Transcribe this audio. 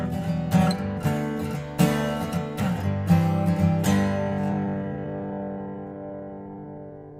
(no speech)